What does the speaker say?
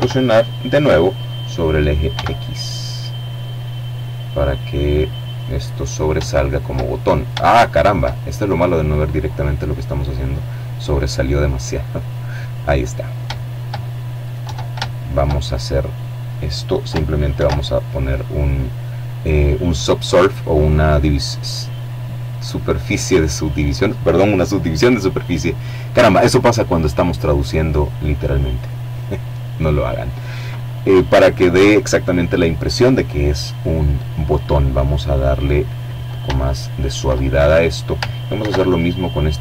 fusionar de nuevo sobre el eje X para que esto sobresalga como botón. ¡Ah, caramba! Esto es lo malo de no ver directamente lo que estamos haciendo. Sobresalió demasiado. Ahí está. Vamos a hacer esto. Simplemente vamos a poner un subsurf o una superficie de subdivisión. Perdón, una subdivisión de superficie. Caramba, eso pasa cuando estamos traduciendo literalmente. No lo hagan. Para que dé exactamente la impresión de que es un botón, vamos a darle un poco más de suavidad a esto. Vamos a hacer lo mismo con este